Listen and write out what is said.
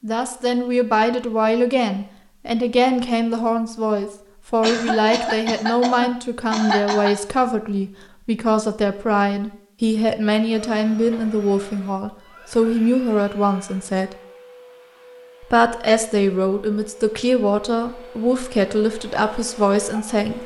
Thus then we abided a while again, and again came the horn's voice, for belike they had no mind to come their ways covertly, because of their pride. He had many a time been in the wolfing hall, so he knew her at once and said. But as they rode amidst the clear water, a wolf-cat lifted up his voice and sang,